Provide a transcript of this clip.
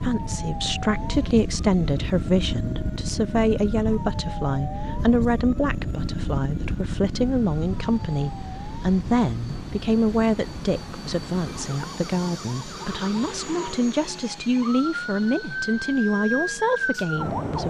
Fancy abstractedly extended her vision to survey a yellow butterfly and a red and black butterfly that were flitting along in company, and then became aware that Dick was advancing up the garden. "But I must not, in justice to you, leave for a minute until you are yourself again," was a